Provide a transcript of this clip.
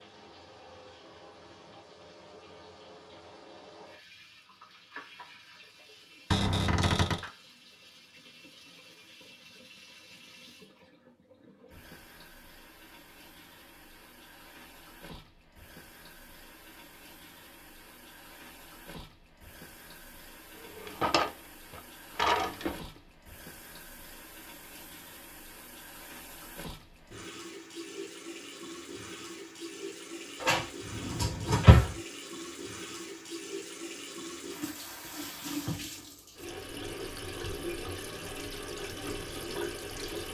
(no speech)